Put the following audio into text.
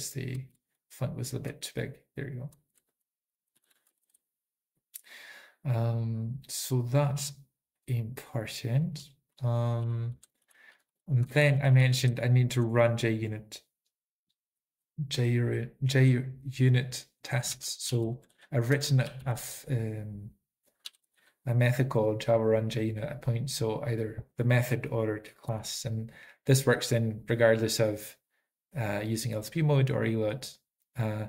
the font was a bit too big. There you go. So that's important. And then I mentioned I need to run JUnit tests. So I've written a method called Java run JUnit at points, so either the method or the class, and this works then regardless of using LSP mode or ELOD.